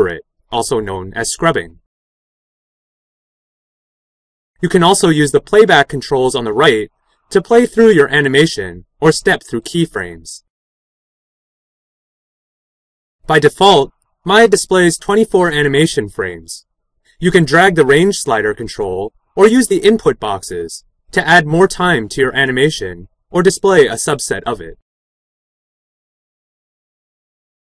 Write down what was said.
it, also known as scrubbing. You can also use the playback controls on the right to play through your animation or step through keyframes. By default, Maya displays 24 animation frames. You can drag the range slider control or use the input boxes to add more time to your animation or display a subset of it.